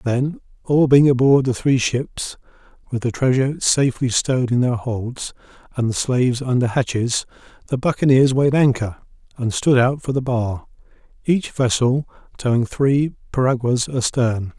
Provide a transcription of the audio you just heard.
Then, all being aboard the 3 ships, with the treasure safely stowed in their holds, and the slaves under hatches, the buccaneers weighed anchor, and stood out for the bar, each vessel towing 3 piraguas astern.